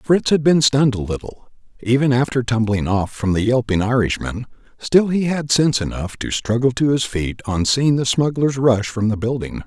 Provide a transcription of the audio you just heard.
Fritz had been stunned a little. Even after tumbling off from the yelping Irishman, still he had sense enough to struggle to his feet on seeing the smugglers rush from the building.